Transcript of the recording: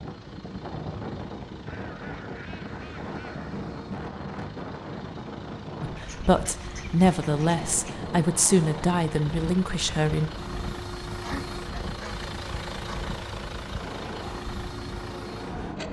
But, nevertheless, I would sooner die than relinquish her in...